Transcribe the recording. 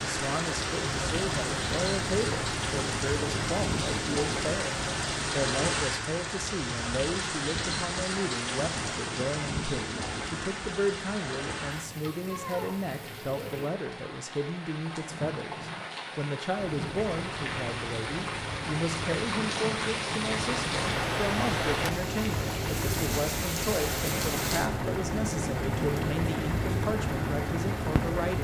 Swan is putting his sword on the royal table for the bird of the fall, like he is fair. Their light was fair to see, and those who looked upon their meeting wept for joy and pity. She took the bird kindly, and smoothing his head and neck, felt the letter that was hidden beneath its feathers. When the child is born, replied the lady, you must carry him forthwith to my sister, for a month within your chamber. But this was less from choice than for the craft that was necessary to obtain the ink and parchment requisite for her writing.